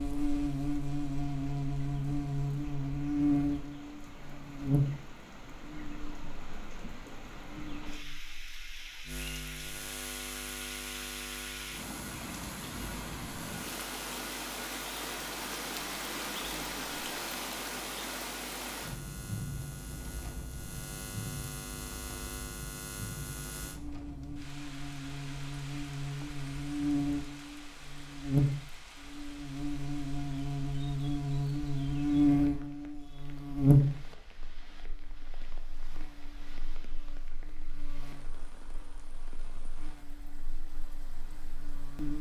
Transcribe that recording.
(no speech)